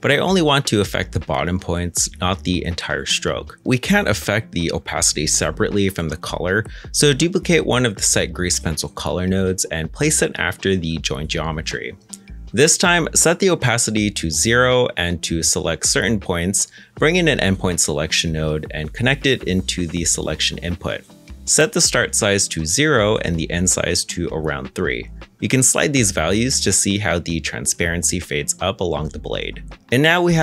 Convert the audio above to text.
but I only want to affect the bottom points, not the entire stroke. We can't affect the opacity separately from the color, so duplicate one of the Set Grease Pencil color nodes and place it after the joint geometry. This time, set the opacity to 0 and to select certain points, bring in an endpoint selection node and connect it into the selection input. Set the start size to 0 and the end size to around 3. You can slide these values to see how the transparency fades up along the blade. And now we have